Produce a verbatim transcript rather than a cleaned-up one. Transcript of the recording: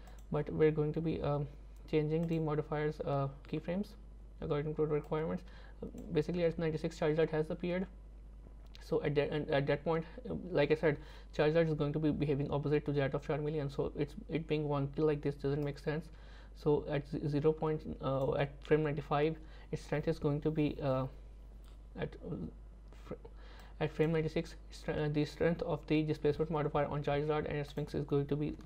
but we're going to be um, changing the modifiers uh, keyframes according to the requirements. Basically, as ninety-six ChargeDart has appeared, so at that, at that point, like I said, ChargeDart is going to be behaving opposite to that of Charmeleon, so it's it being wonky like this doesn't make sense. So at zero point uh, at frame ninety-five, its strength is going to be uh, at fr at frame ninety-six. Uh, the strength of the displacement modifier on ChargeDart and its Sphinx is going to be